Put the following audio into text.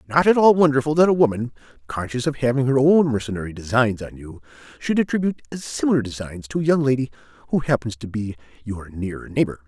not at all wonderful that a woman, conscious of having her own mercenary designs on you, should attribute similar designs to a young lady who happens to be your near neighbor.